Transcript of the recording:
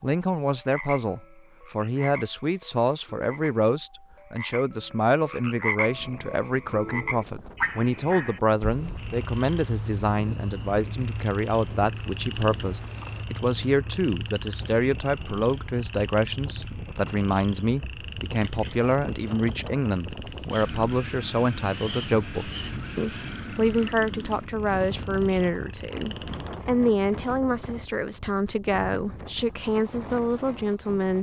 Lincoln was their puzzle, for he had a sweet sauce for every roast, and showed the smile of invigoration to every croaking prophet. When he told the brethren, they commended his design, and advised him to carry out that which he purposed. It was here, too, that his stereotype prologue to his digressions, "That reminds me," became popular and even reached England, where a publisher so entitled a joke book. Leaving her to talk to Rose for a minute or two, and then telling my sister it was time to go, shook hands with the little gentleman